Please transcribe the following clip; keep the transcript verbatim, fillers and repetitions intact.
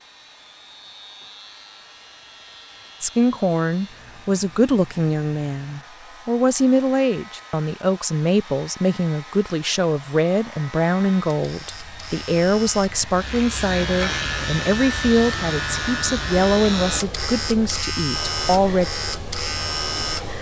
Skinkhorn was a good-looking young man, or was he middle-aged? On the oaks and maples, making a goodly show of red and brown and gold. The air was like sparkling cider, and every field had its heaps of yellow and russet good things to eat, all ready.